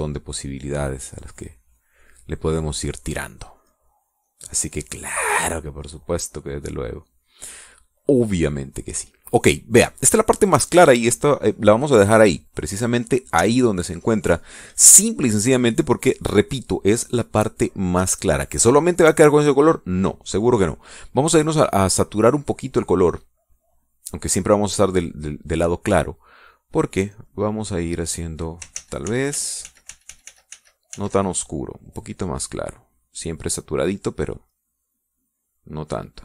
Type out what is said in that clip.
de posibilidades a las que le podemos ir tirando. Así que claro que por supuesto que desde luego. Obviamente que sí. Ok, vea, esta es la parte más clara y esta la vamos a dejar ahí, precisamente ahí donde se encuentra, simple y sencillamente porque, repito, es la parte más clara. ¿Que solamente va a quedar con ese color? No, seguro que no. Vamos a irnos a saturar un poquito el color, aunque siempre vamos a estar del lado claro, porque vamos a ir haciendo, tal vez, no tan oscuro, un poquito más claro. Siempre saturadito, pero no tanto.